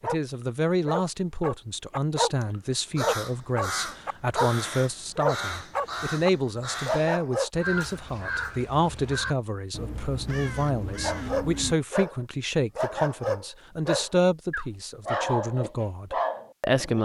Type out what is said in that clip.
It is of the very last importance to understand this feature of grace at one's first starting. It enables us to bear with steadiness of heart the after-discoveries of personal vileness, which so frequently shake the confidence and disturb the peace of the children of God. Eskimo